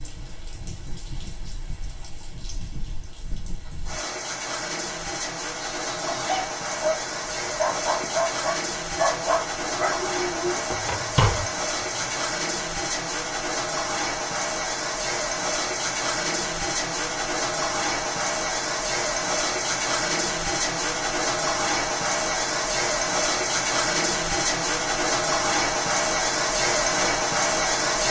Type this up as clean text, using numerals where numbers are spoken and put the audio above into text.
(no speech)